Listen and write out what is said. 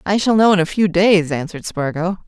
"I shall know in a few days," answered Spargo.